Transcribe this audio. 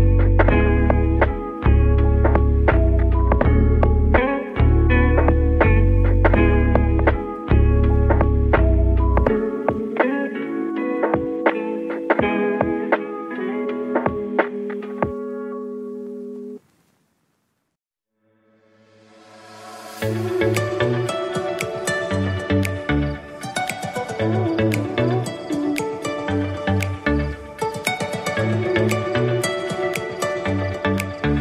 (no speech)